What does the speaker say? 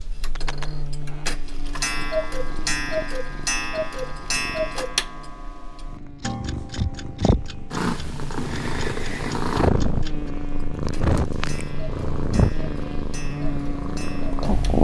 (no speech)